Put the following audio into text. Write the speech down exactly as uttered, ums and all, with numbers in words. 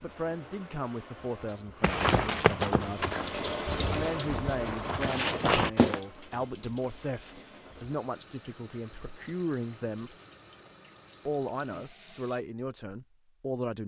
But friends did come with the four thousand crowns, which the Holy Archbishop, a man whose name is Grand or Albert de Morcerf, has not much difficulty in procuring them. All I know, to relate in your turn, all that I do